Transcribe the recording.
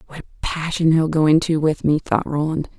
What passion he'll go into with me, thought Roland.